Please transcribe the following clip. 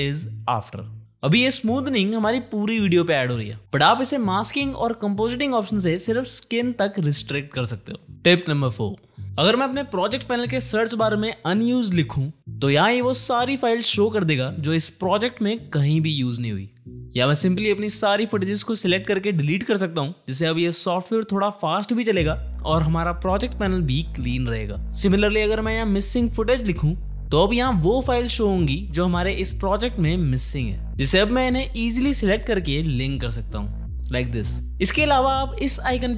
Is after. अभी ये smoothening हमारी पूरी वीडियो पे ऐड हो रही है, बट आप इसे मास्किंग और कंपोजिटिंग ऑप्शन से सिर्फ स्किन तक रिस्ट्रिक्ट कर सकते हो। टिप नंबर 4, अगर मैं अपने प्रोजेक्ट पैनल के सर्च बार में अनयूज लिखूं तो यहाँ ये वो सारी फाइल्स शो कर देगा जो इस प्रोजेक्ट में कहीं भी यूज नहीं हुई। या मैं सिंपली अपनी सारी फुटेजेस को सिलेक्ट करके डिलीट कर सकता हूँ, जिससे अब ये सॉफ्टवेयर थोड़ा फास्ट भी चलेगा और हमारा प्रोजेक्ट पैनल भी क्लीन रहेगा। सिमिलरली अगर मैं यहाँ मिसिंग फुटेज लिखूं तो अब यहाँ वो फाइल शो होंगी जो हमारे इस प्रोजेक्ट में मिसिंग है, जिसे अब मैं इन्हें इजीली सिलेक्ट करके लिंक कर सकता हूँ लाइक दिस। इसके अलावा आप इस आइकन